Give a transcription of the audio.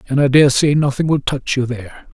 and I dare say nothing will touch you there.